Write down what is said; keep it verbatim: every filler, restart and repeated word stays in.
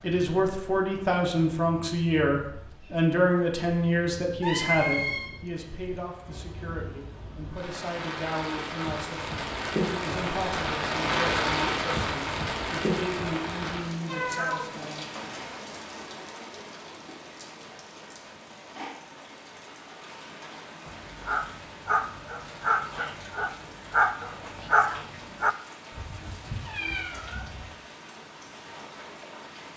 It is worth forty thousand francs a year, and during the ten years that he has had it, he has paid off the security and put aside a dowry for my sister. It is impossible to repay the one person who gave me everything needed satisfying.